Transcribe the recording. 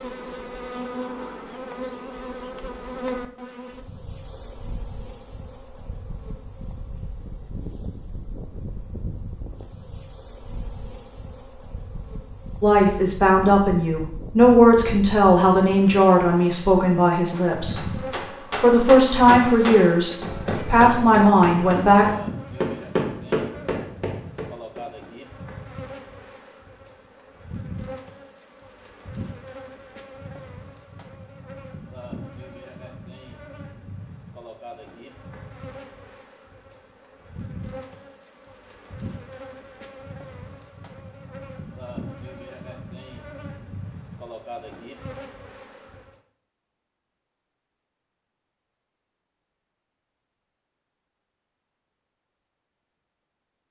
Life is bound up in you. No words can tell how the name jarred on me spoken by his lips. For the first time for years, past my mind went back.